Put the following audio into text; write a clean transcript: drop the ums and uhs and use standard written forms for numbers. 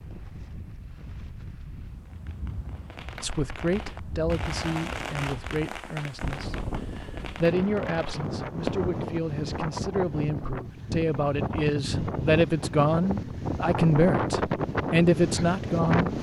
It's with great delicacy and with great earnestness that in your absence, Mr. Wickfield has considerably improved. Say about it is that if it's gone, I can bear it, and if it's not gone,